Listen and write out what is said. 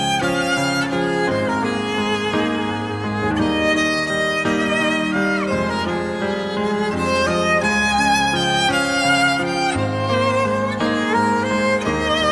(no speech)